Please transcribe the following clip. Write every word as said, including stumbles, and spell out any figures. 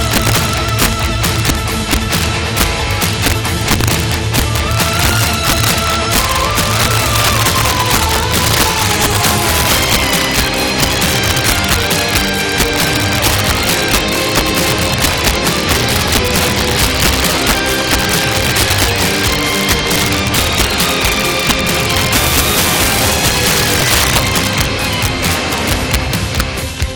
(no speech)